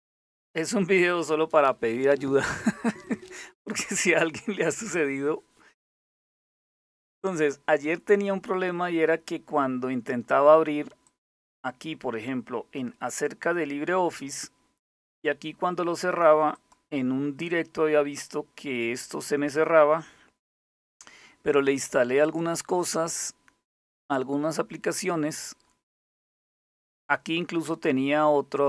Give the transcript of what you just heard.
Es un video solo para pedir ayuda, porque si a alguien le ha sucedido. Entonces, ayer tenía un problema y era que cuando intentaba abrir aquí, por ejemplo, en acerca de LibreOffice, y aquí cuando lo cerraba, en un directo había visto que esto se me cerraba, pero le instalé algunas cosas, algunas aplicaciones. Aquí incluso tenía otro